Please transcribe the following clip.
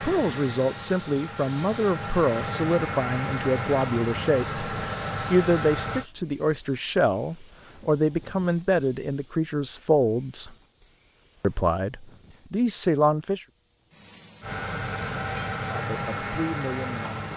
Pearls result simply from mother-of-pearl solidifying into a globular shape. Either they stick to the oyster's shell, or they become embedded in the creature's folds. Replied, these Ceylon fish of 3 million